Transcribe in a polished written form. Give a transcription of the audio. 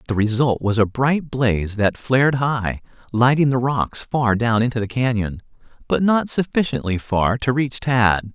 The result was a bright blaze that flared high, lighting the rocks far down into the canyon, but not sufficiently far to reach Tad.